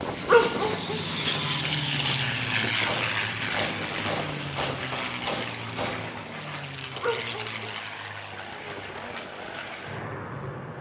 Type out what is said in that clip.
(no speech)